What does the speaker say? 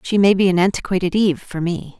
She may be an antiquated Eve for me.